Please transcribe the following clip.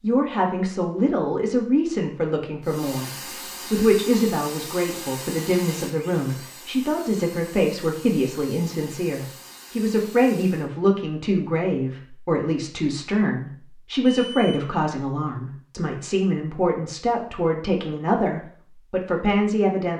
Your having so little is a reason for looking for more." With which Isabel was grateful for the dimness of the room. She felt as if her face were hideously insincere. He was afraid even of looking too grave, or at least too stern. She was afraid of causing alarm. This might seem an important step toward taking another, but for Pansy evidently